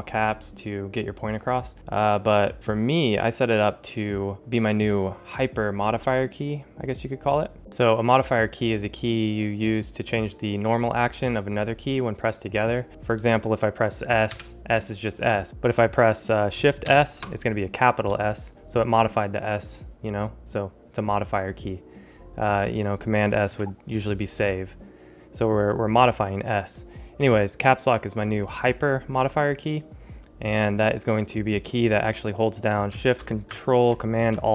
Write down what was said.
caps to get your point across. But for me, I set it up to be my new hyper modifier key, I guess you could call it. So a modifier key is a key you use to change the normal action of another key when pressed together. For example, if I press S, S is just S. But if I press Shift S, it's going to be a capital S. So it modified the S, you know, so it's a modifier key. You know, Command S would usually be save. So we're modifying S. Anyways, caps lock is my new hyper modifier key, and that is going to be a key that actually holds down Shift, Control, Command, Alt.